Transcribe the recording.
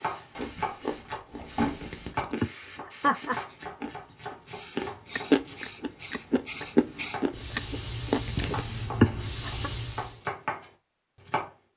(no speech)